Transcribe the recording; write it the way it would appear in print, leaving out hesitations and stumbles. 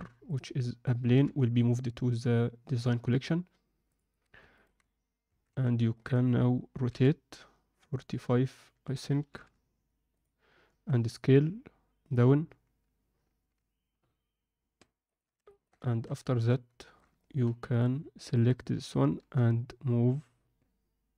which is a plane, will be moved to the design collection. And you can now rotate 45, I think, and scale down. And after that, you can select this one and move